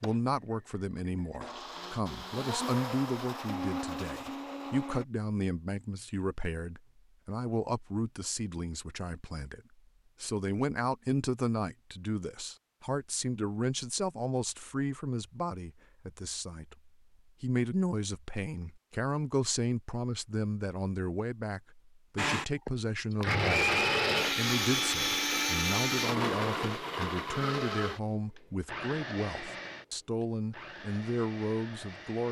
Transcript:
will not work for them anymore. Come, let us undo the work we did today. You cut down the embankments you repaired, and I will uproot the seedlings which I planted." So they went out into the night to do this. Hart seemed to wrench itself almost free from his body at this sight. He made a noise of pain. Karam Gosain promised them that on their way back they should take possession of all, and they did so, and mounted on the elephant and returned to their home with great wealth, stolen, and their robes of glory